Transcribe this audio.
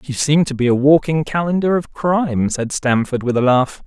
"You seem to be a walking calendar of crime," said Stamford with a laugh.